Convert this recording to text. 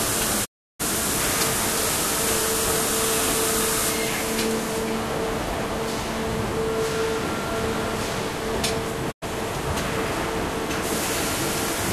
(no speech)